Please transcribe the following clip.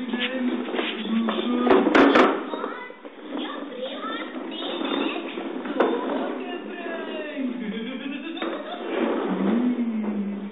(no speech)